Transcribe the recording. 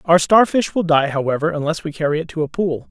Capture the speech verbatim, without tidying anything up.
Our starfish will die, however, unless we carry it to a pool.